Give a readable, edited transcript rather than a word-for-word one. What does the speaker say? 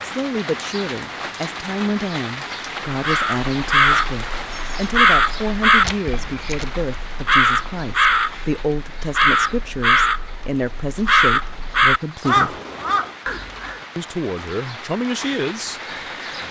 Slowly but surely, as time went on, God was adding to his book, until about 400 years before the birth of Jesus Christ, the Old Testament scriptures, in their present shape, were completed. Towards her, charming as she is,